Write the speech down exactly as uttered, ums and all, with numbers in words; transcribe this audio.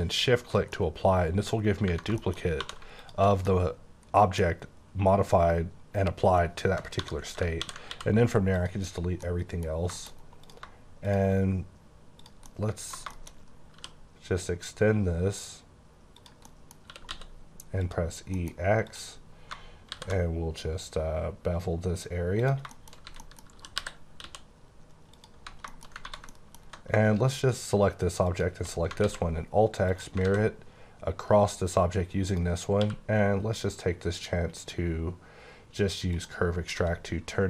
and shift click to apply, and this will give me a duplicate of the object modified and applied to that particular state. And then from there I can just delete everything else. And let's just extend this and press E X, and we'll just uh, bevel this area. And let's just select this object and select this one, and Alt X, mirror it across this object using this one. And let's just take this chance to just use curve extract to turn